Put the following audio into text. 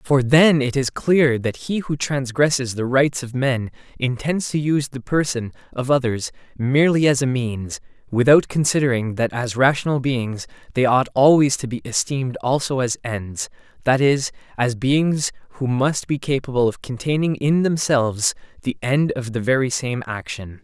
For then it is clear that he who transgresses the rights of men intends to use the person of others merely as a means, without considering that as rational beings they ought always to be esteemed also as ends, that is, as beings who must be capable of containing in themselves the end of the very same action.